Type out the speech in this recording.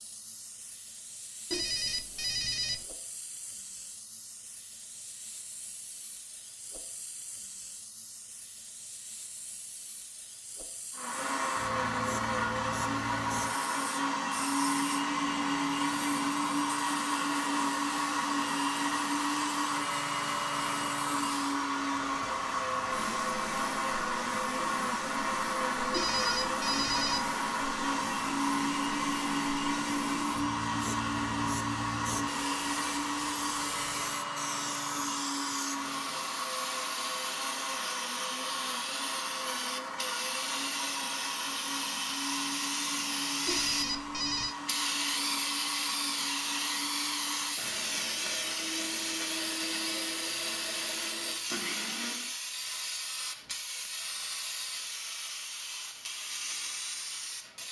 (no speech)